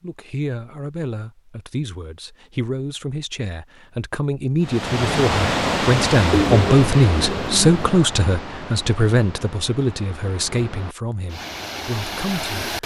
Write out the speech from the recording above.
"Look here, Arabella." At these words he rose from his chair, and coming immediately before her, went down on both knees, so close to her as to prevent the possibility of her escaping from him. "We'll come to